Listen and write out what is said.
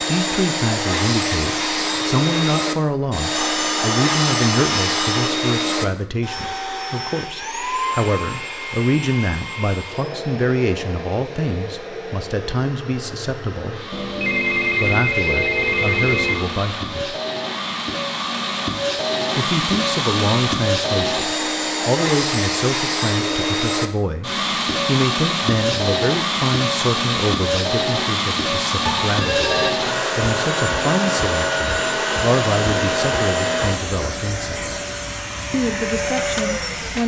These three factors indicate, somewhere not far aloft, a region of inertness to this earth's gravitation, of course; however, a region that, by the flux and variation of all things, must at times be susceptible, but afterward our heresy will bifurcate. If he thinks of a long translation, all the way from the silk of France to Upper Savoy, he may think then of a very fine sorting over by differences of specific gravity; but in such a fine selection, larvae would be separated from developed insects. Of the deception, when